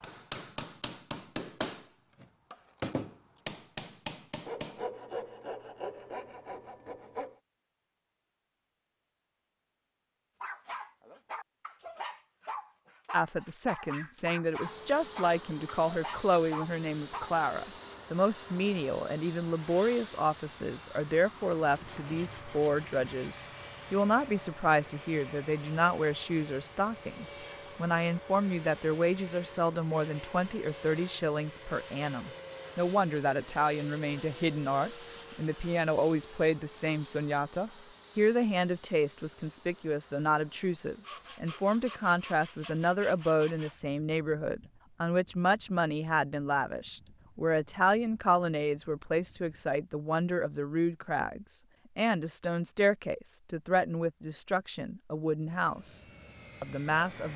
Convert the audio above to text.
Atha II, saying that it was just like him to call her Chloe when her name was Clara. The most menial and even laborious offices are therefore left to these poor drudges. You will not be surprised to hear that they do not wear shoes or stockings, when I inform you that their wages are seldom more than 20 or 30 shillings per annum. No wonder that Italian remained a hidden art, and the piano always played the same sonata. Here the hand of taste was conspicuous though not obtrusive, and formed a contrast with another abode in the same neighborhood, on which much money had been lavished, where Italian colonnades were placed to excite the wonder of the rude crags, and a stone staircase to threaten with destruction a wooden house. The mass of